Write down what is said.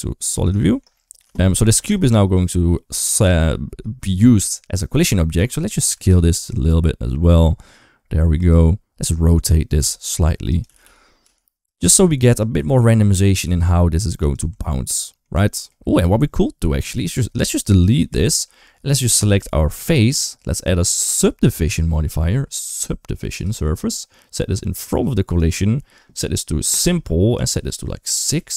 to solid view. So this cube is now going to be used as a collision object. So let's just scale this a little bit as well. There we go. Let's rotate this slightly, just so we get a bit more randomization in how this is going to bounce, right? Oh, and what we could do actually is let's just delete this. Let's just select our face. Let's add a subdivision modifier, subdivision surface. Set this in front of the collision. Set this to simple and set this to like 6.